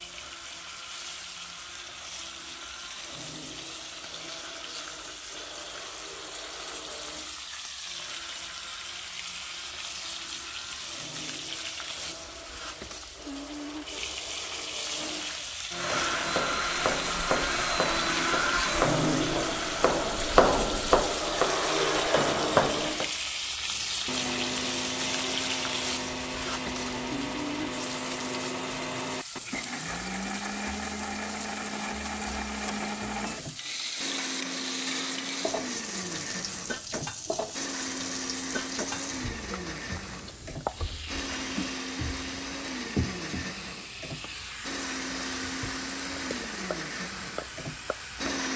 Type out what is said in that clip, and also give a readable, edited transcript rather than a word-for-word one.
(no speech)